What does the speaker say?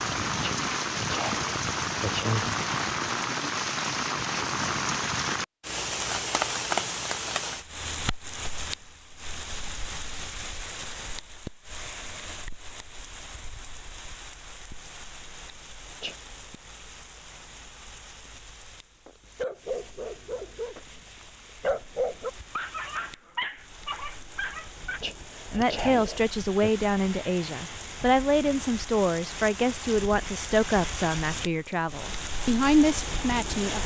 Зачем? And that tail stretches away down into Asia. But I've laid in some stores, for I guessed you would want to stoke up some after your travels. Behind this matching